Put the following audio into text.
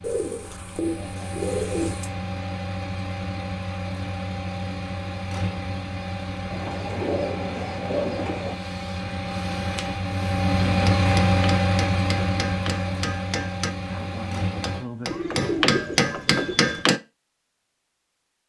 (no speech)